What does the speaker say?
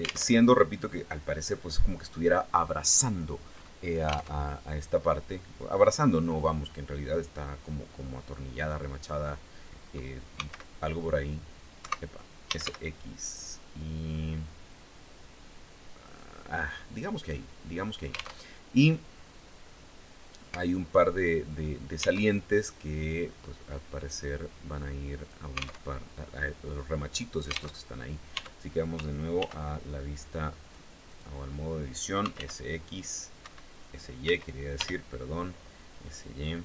siendo, repito, que al parecer pues como que estuviera abrazando a esta parte, abrazando no, vamos, que en realidad está como atornillada, remachada, algo por ahí. Epa, SX y digamos que ahí, y hay un par de salientes que pues al parecer van a ir a los remachitos estos que están ahí. Así que vamos de nuevo a la vista o al modo de edición, SX, SY quería decir, perdón, SY,